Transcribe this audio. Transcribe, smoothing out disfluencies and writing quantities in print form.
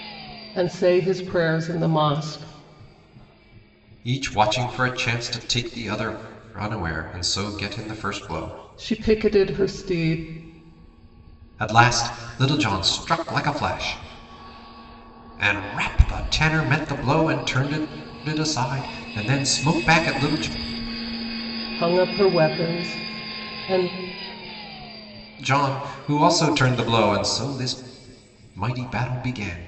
and say his prayers in the mosque, each watching for a chance to take the other unaware and so get in the first blow. She picketed her steed. At last, Little John struck like a flash, and rap, the tanner met the blow and turned it aside, and then smote back at Little John. Hung up her weapons, and John, who also turned the blow, and so this mighty battle began.